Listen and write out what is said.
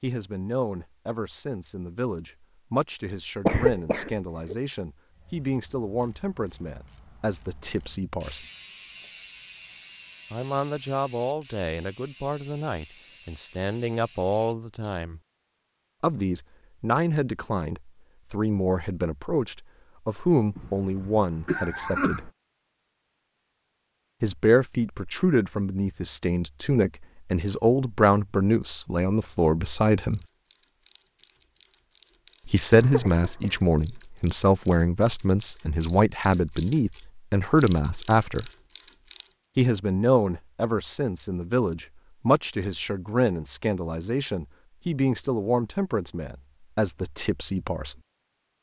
He has been known, ever since in the village, much to his chagrin and scandalization, he being still a warm temperance man, as the tipsy parson. I'm on the job all day and a good part of the night, and standing up all the time. Of these, 9 had declined, 3 more had been approached, of whom only 1 had accepted. His bare feet protruded from beneath his stained tunic, and his old brown burnous lay on the floor beside him. He said his Mass each morning, himself wearing vestments and his white habit beneath, and heard a Mass after. He has been known, ever since in the village, much to his chagrin and scandalization, he being still a warm temperance man, as the tipsy parson.